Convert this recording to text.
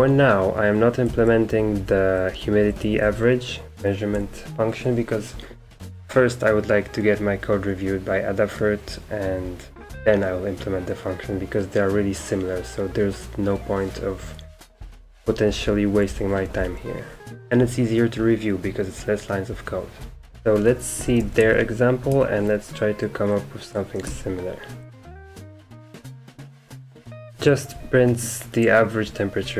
For now, I am not implementing the humidity average measurement function because first I would like to get my code reviewed by Adafruit, and then I will implement the function because they are really similar, so there's no point of potentially wasting my time here. And it's easier to review because it's less lines of code. So let's see their example and let's try to come up with something similar. Just prints the average temperature